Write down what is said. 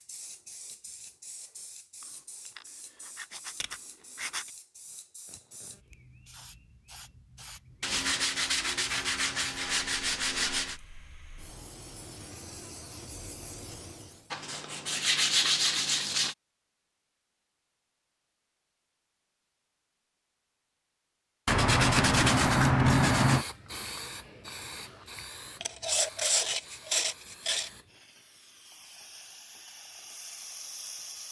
(no speech)